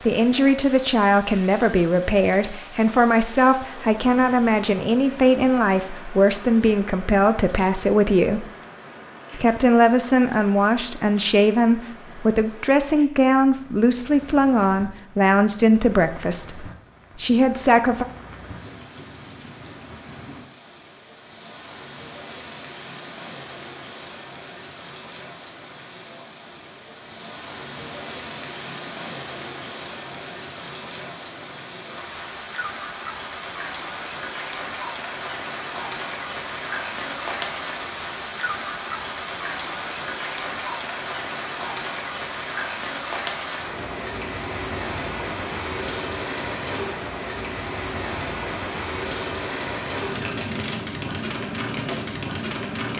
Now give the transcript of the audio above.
The injury to the child can never be repaired, and for myself, I cannot imagine any fate in life worse than being compelled to pass it with you. Captain Levison, unwashed, unshaven, with a dressing gown loosely flung on, lounged into breakfast. She had sacrificed